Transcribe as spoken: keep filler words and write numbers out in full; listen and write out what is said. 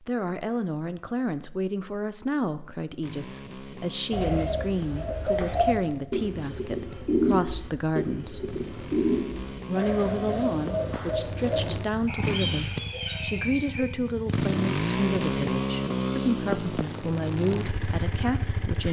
"There are Eleanor and Clarence waiting for us now," cried Edith, as she and Miss Green, who was carrying the tea basket, crossed the gardens. Running over the lawn, which stretched down to the river, she greeted her two little playmates from the village. Carpenter, whom I knew, had a cat which in